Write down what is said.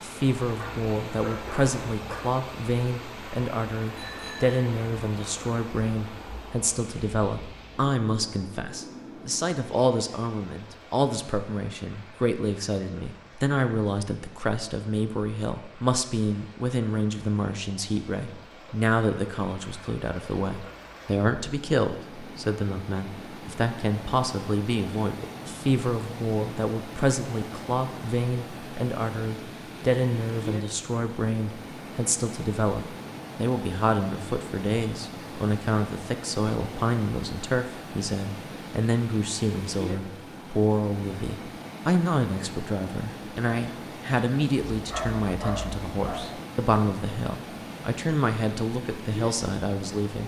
fever war that would presently clog vein and artery, deaden nerve, and destroy brain had still to develop. I must confess, the sight of all this armament, all this preparation, greatly excited me. Then I realized that the crest of Maybury Hill must be within range of the Martian's heat ray, now that the college was cleared out of the way. "They aren't to be killed," said the milkman, "if that can possibly be avoided." The fever of war that would presently clog vein and artery, deaden nerve, and destroy brain had still to develop. "They will be hot underfoot for days, on account of the thick soil of pine needles and turf," he said, and then grew serious over poor old Livy. I am not an expert driver, and I had immediately to turn my attention to the horse, the bottom of the hill. I turned my head to look at the hillside I was leaving.